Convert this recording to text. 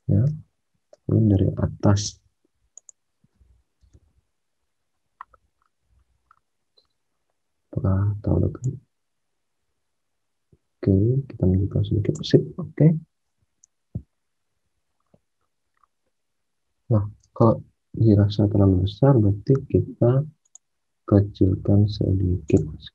ya. Kemudian dari atas apakah terlalu dekat? Oke, kita menunjukkan sedikit sip. Oke. Nah, kalau dirasa terlalu besar berarti kita kecilkan sedikit.